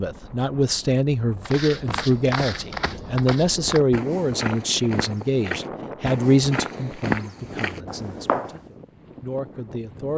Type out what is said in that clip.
notwithstanding her vigor and frugality, and the necessary wars in which she was engaged, had reason to complain of the Commons in this particular. Nor could the authority